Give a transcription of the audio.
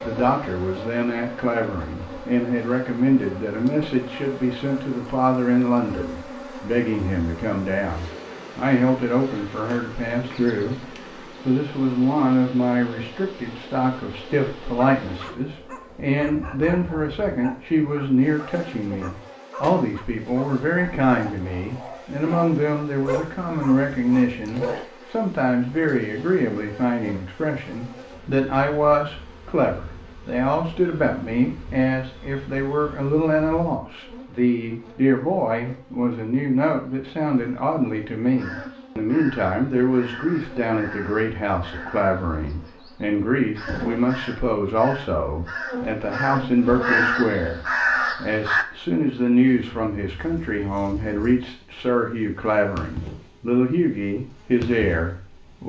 The doctor was then at Clavering, and had recommended that a message should be sent to the father in London, begging him to come down. I held it open for her to pass through, for this was one of my restricted stock of stiff politenesses, and then for a second she was near touching me. All these people were very kind to me, and among them there was a common recognition, sometimes very agreeably finding expression, that I was clever. They all stood about me as if they were a little at a loss. The "dear boy" was a new note that sounded oddly to me. In the meantime there was grief down at the great house at Clavering, and grief, we must suppose also, at the house in Berkeley Square. As soon as the news from his country home had reached Sir Hugh Clavering, little Hughie, his heir,